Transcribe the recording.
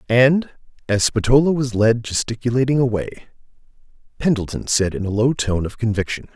And, as Spatola was led gesticulating away, Pendleton said in a low tone of conviction,